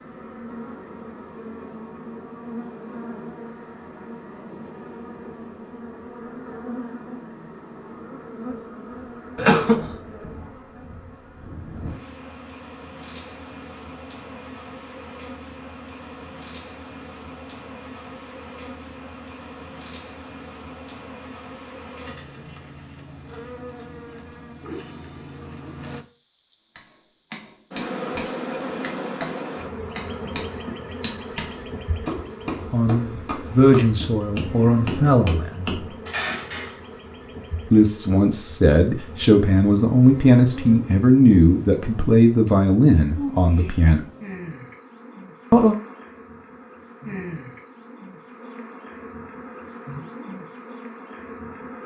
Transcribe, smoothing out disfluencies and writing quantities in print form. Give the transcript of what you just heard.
On virgin soil or on fallow land. Liszt once said Chopin was the only pianist he ever knew that could play the violin on the piano.